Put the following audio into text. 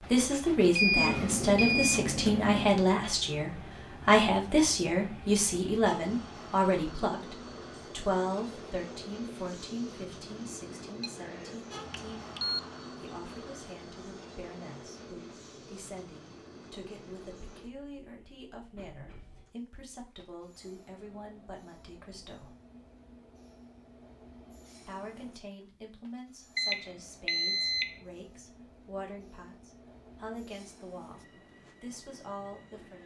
This is the reason that instead of the 16 I had last year, I have this year, you see 11, already plugged. 12, 13, 14, 15, 16, 17, 18. He offered his hand to the Baroness, who, descending, took it with a peculiarity of manner imperceptible to everyone but Monte Cristo. Our contained implements such as spades, rakes, watering pots, hung against the wall. This was all the furniture.